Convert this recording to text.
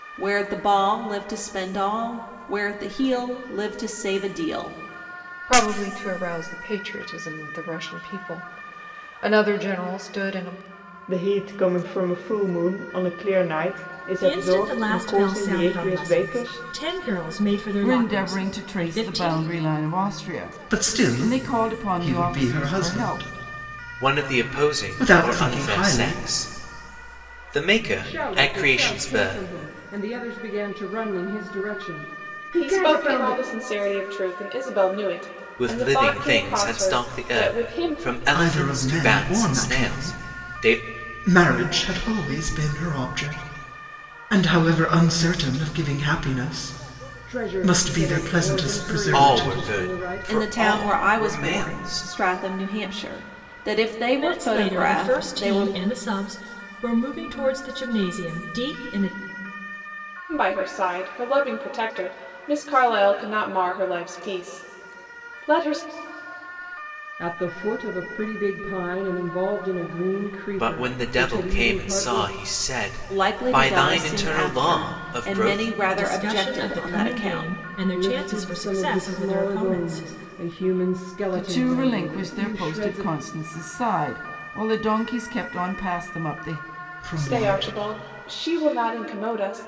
Where at the ball, live to spend all. Where at the heel, live to save a deal. Probably to arouse the patriotism of the Russian people. Another general stood in a... The heat coming from a full moon on a clear night is absorbed and causing the aqueous vapors. 10 girls made for their lockers. We're endeavoring to trace the boundary line of Austria. But still, and they called upon the officers for help. One of the opposing or unfair sex. The maker at creation's birth. And the others began to run in his direction. He spoke in all the sincerity of truth, and Isabel knew it. With living things had stalked the earth, from elephants to bats and snails. Marriage had always been her object, and however uncertain of giving happiness, must be their pleasantest preservative. All were good. In the town where I was born, Stratham, New Hampshire, that if they were photographed, the first team and the subs were moving towards the gymnasium, deep in the... By her side, her loving protector, Miss Carlyle could not mar her life's peace. Let her... At the foot of a pretty big pine and involved in a green creeper. But when the devil came and saw, he said, by thine internal law of growth, and many rather objected on that account, and their chances for success over their opponents. A human skeleton. The two relinquished their post at Constance's side, while the donkeys kept on past them up the... Stay, Archibald. She will not incommode us.